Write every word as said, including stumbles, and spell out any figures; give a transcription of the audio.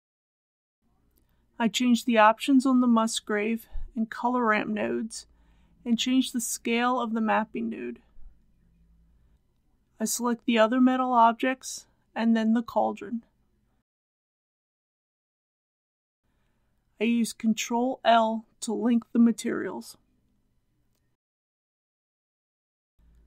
I changed the options on the Musgrave and color ramp nodes and changed the scale of the mapping node. I select the other metal objects and then the cauldron. I use control L to link the materials.